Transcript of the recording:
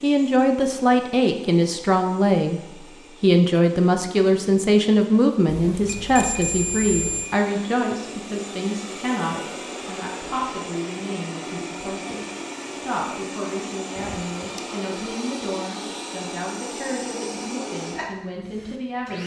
He enjoyed the slight ache in his strong leg. He enjoyed the muscular sensation of movement in his chest as he breathed. I rejoice because things cannot possibly remain as he's supposed to. Stop before reaching the avenue, and opening the door, jumped out of the carriage that he was in, and went into the avenue.